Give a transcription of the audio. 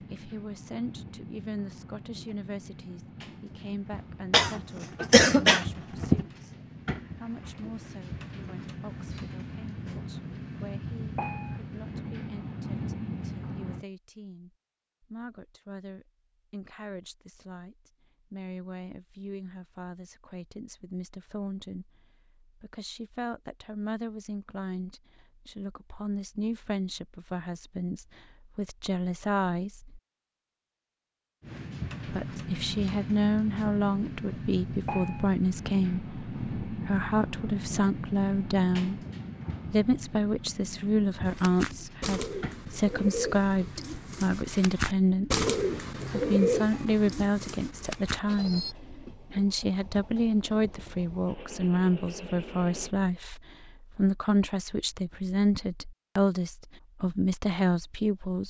If he were sent to even the Scottish universities, he came back unsettled with commercial pursuits. How much more so if he went to Oxford or Cambridge, where he could not be entered until he was 18. Margaret rather encouraged this slight, merry way of viewing her father's acquaintance with Mr. Thornton, because she felt that her mother was inclined to look upon this new friendship of her husband's with jealous eyes. But if she had known how long it would be before the brightness came, her heart would have sunk low down. Limits by which this rule of her aunt's had circumscribed Margaret's independence had been silently rebelled against at the time, and she had doubly enjoyed the free walks and rambles of her forest life, from the contrast which they presented. Eldest of Mr. Hale's pupils,